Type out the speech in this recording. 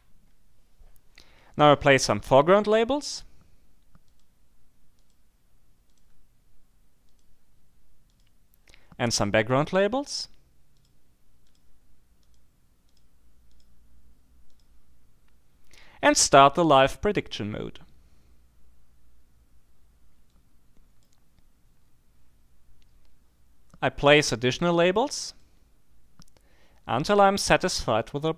Now replace some foreground labels. And some background labels. And start the live prediction mode. I place additional labels until I'm satisfied with the